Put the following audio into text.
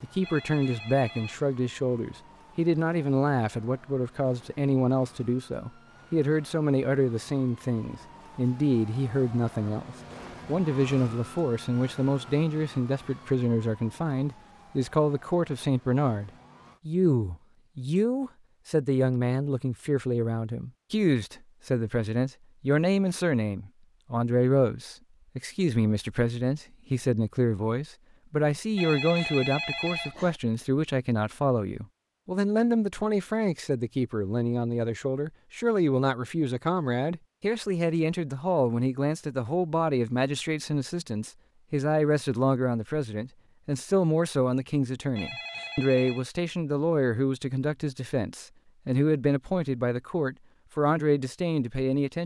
The keeper turned his back and shrugged his shoulders. He did not even laugh at what would have caused anyone else to do so. He had heard so many utter the same things. Indeed, he heard nothing else. One division of the force in which the most dangerous and desperate prisoners are confined is called the Court of St. Bernard. You, said the young man, looking fearfully around him. Accused, said the president. Your name and surname. Andre rose. Excuse me, Mr. President, he said in a clear voice, but I see you are going to adopt a course of questions through which I cannot follow you. Well, then lend them the 20 francs, said the keeper, leaning on the other shoulder. Surely you will not refuse a comrade. Scarcely had he entered the hall when he glanced at the whole body of magistrates and assistants. His eye rested longer on the president, and still more so on the king's attorney. Andre was stationed the lawyer who was to conduct his defense, and who had been appointed by the court, for Andre disdained to pay any attention